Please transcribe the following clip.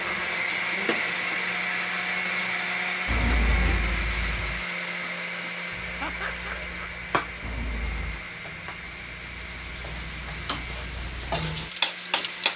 (no speech)